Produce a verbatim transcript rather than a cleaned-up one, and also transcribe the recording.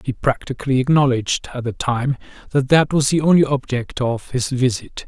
He practically acknowledged at the time that that was the only object of his visit.